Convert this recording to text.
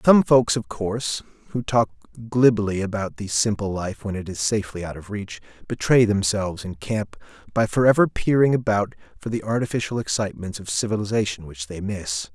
Some folks, of course, who talk glibly about the simple life when it is safely out of reach, betray themselves in camp by forever peering about for the artificial excitements of civilization which they miss.